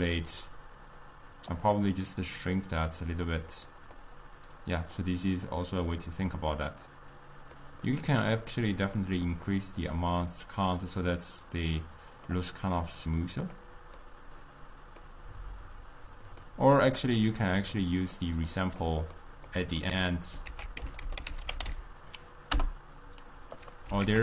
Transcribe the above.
weights. I'll probably just shrink that a little bit. Yeah, so this is also a way to think about that. You can actually definitely increase the amount count so that they looks kind of smoother. Or actually you can actually use the resample at the end. Or there